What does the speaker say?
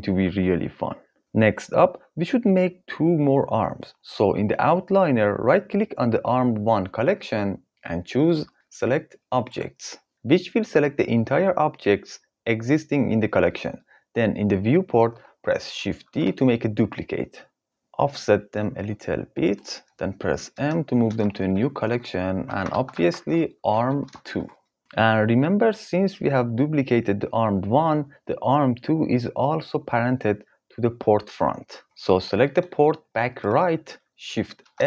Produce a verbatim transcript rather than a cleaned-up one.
to be really fun. Next up, we should make two more arms. So in the outliner, right-click on the arm one collection and choose Select Objects, which will select the entire objects existing in the collection. Then in the viewport, press Shift D to make a duplicate. Offset them a little bit, then press M to move them to a new collection, and obviously arm two. And remember, since we have duplicated the arm one, the arm two is also parented to the port front. So select the port back right, Shift